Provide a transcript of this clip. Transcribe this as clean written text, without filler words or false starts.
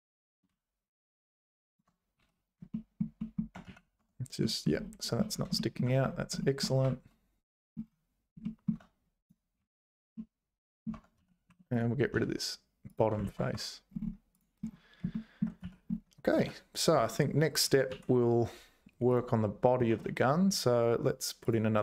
It's just, yeah, so that's not sticking out. That's excellent. And we'll get rid of this bottom face. Okay, so I think next step we'll work on the body of the gun. So let's put in another